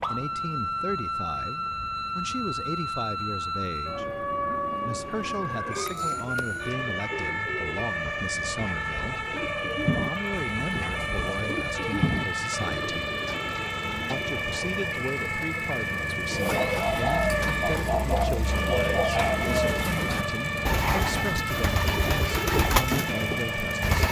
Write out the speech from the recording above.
In 1835, when she was 85 years of age, Miss Herschel had the signal honor of being elected, along with Mrs. Somerville, an honorary member of the Royal Astronomical Society. Doctor proceeded to where the 3 cardinals were seated, and, delicately chosen words, also from Latin, expressed to them the best honor of their justice.